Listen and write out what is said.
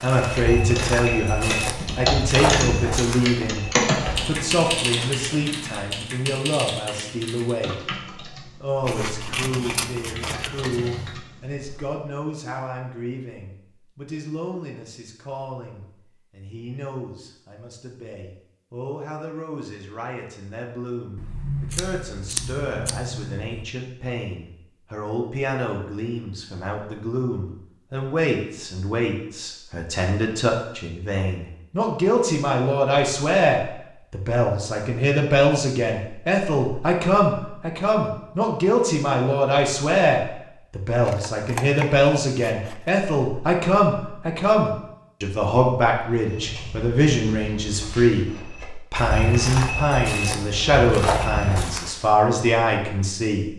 I'm afraid to tell you how I can take hope it's a leaving. Put softly in the sleep time, in your love I'll steal away. Oh, it's cruel, dear, it's cruel, and it's God knows how I'm grieving. But his loneliness is calling, and he knows I must obey. Oh, how the roses riot in their bloom. The curtains stir as with an ancient pain. Her old piano gleams from out the gloom, and waits, her tender touch in vain. Not guilty, my lord, I swear. The bells, I can hear the bells again. Ethel, I come. Not guilty, my lord, I swear. The bells, I can hear the bells again. Ethel, I come. Of the hogback ridge, where the vision ranges free. Pines and pines, and the shadow of pines, as far as the eye can see.